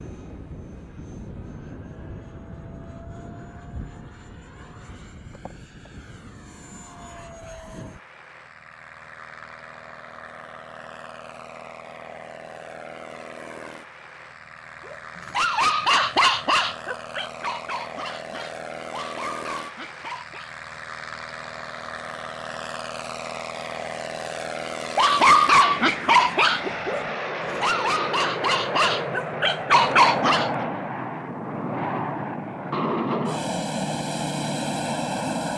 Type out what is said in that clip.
(no speech)